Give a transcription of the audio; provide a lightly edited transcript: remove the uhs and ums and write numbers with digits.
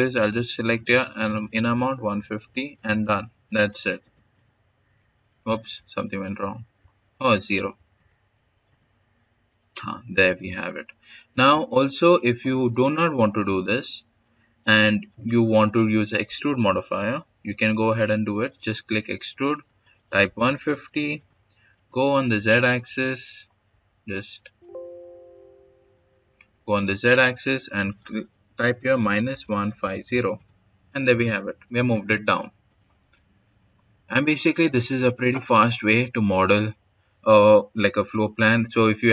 is I'll just select here and in amount 150 and done. That's it. Oops, something went wrong. Oh, 0. There we have it. Now also, if you do not want to do this and you want to use the extrude modifier, you can go ahead and do it. Just click extrude, type 150, go on the Z axis, just go on the Z axis and type here -150, and there we have it. We have moved it down. And basically this is a pretty fast way to model like a floor plan. So if you